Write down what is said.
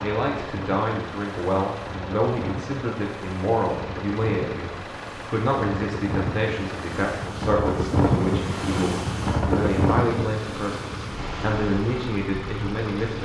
They liked to dine and drink well, though he exhibited immoral humility, could not resist the temptations of the fashionable circles into which he moved, was a highly placed person, and been initiated into many mysteries